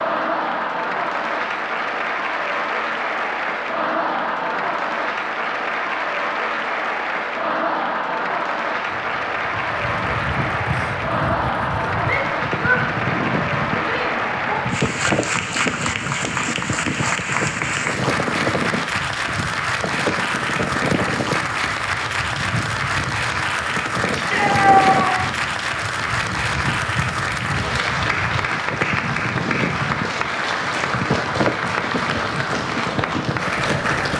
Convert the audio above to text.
(no speech)